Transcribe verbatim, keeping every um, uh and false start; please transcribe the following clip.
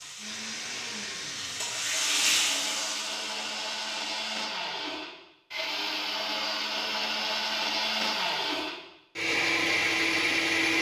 (no speech)